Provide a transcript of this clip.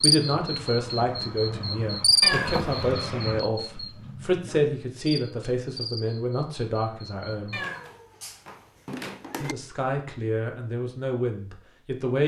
We did not at first like to go too near, but kept our boat somewhere off. Fritz said he could see that the faces of the men were not so dark as our own. The sky clear and there was no wind, yet the waves